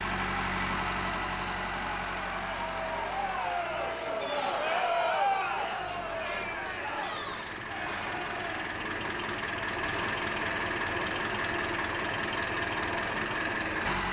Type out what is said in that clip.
(no speech)